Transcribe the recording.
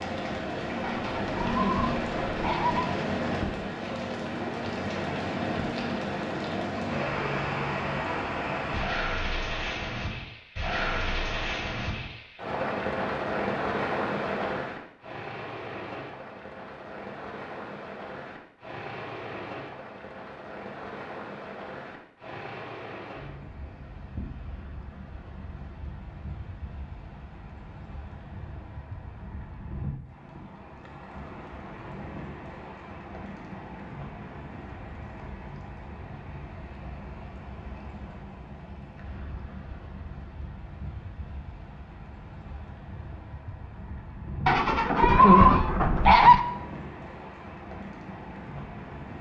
(no speech)